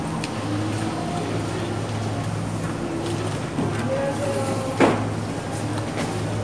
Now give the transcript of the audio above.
(no speech)